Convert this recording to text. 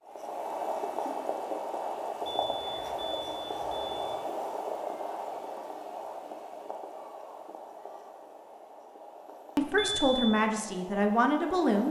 I first told Her Majesty that I wanted a balloon